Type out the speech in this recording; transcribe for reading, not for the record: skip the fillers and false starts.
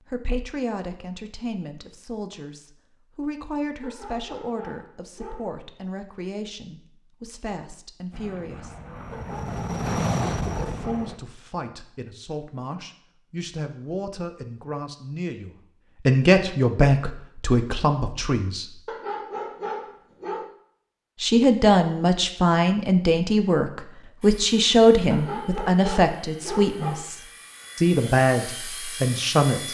her patriotic entertainment of soldiers who required her special order of support and recreation was fast and furious. If forced to fight in a salt marsh, you should have water and grass near you, and get your back to a clump of trees. She had done much fine and dainty work, which she showed him with unaffected sweetness. See the bad and shun it.